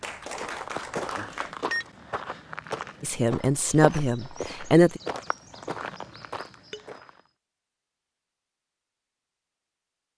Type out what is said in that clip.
him and snub him, and that